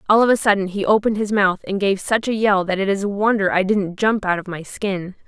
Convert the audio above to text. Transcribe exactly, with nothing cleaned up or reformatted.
All of a sudden, he opened his mouth and gave such a yell that it is a wonder I didn't jump out of my skin.